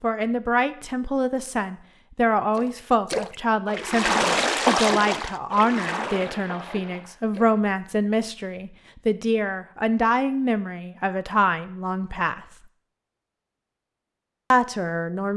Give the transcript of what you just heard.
For in the bright temple of the sun, there are always folk of childlike sympathy who delight to honor the eternal phoenix of romance and mystery, the dear, undying memory of a time long past. Flatterer nor